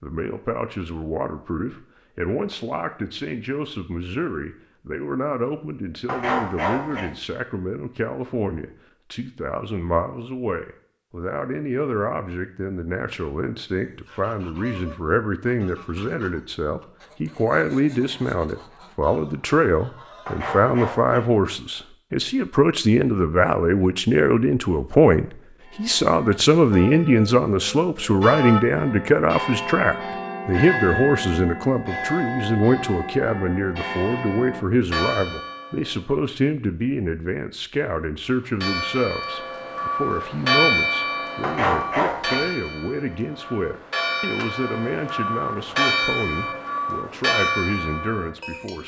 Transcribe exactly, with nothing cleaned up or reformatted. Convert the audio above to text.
The mail pouches were waterproof, and once locked at Saint Joseph, Missouri, they were not opened until they were delivered in Sacramento, California, two thousand miles away. Without any other object than the natural instinct to find the reason for everything that presented itself, he quietly dismounted, followed the trail, and found the five horses. As he approached the end of the valley, which narrowed into a point, he saw that some of the Indians on the slopes were riding down to cut off his track. They hid their horses in a clump of trees and went to a cabin near the ford to wait for his arrival. They supposed him to be an advance scout in search of themselves. For a few moments, there was a quick play of wit against wit. It was that a man should mount a swift pony, well tried for his endurance before